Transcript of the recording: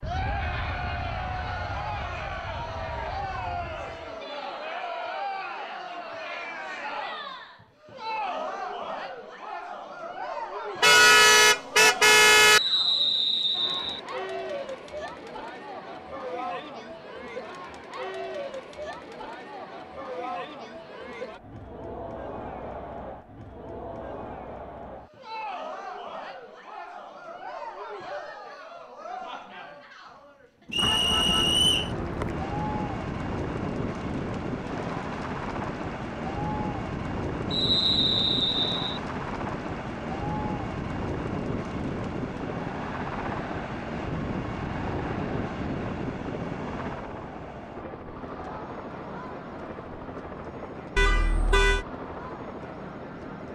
(no speech)